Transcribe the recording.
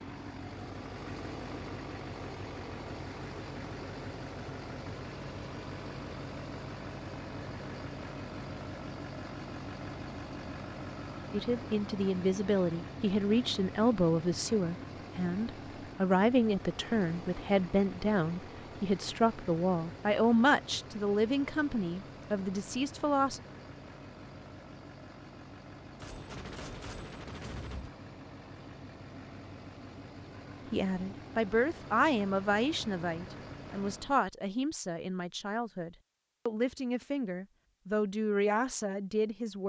Into the invisibility. He had reached an elbow of the sewer, and, arriving at the turn with head bent down, he had struck the wall. I owe much to the living company of the deceased philosopher. He added, by birth I am a Vaishnavite, and was taught ahimsa in my childhood. Lifting a finger, though Duryasa did his work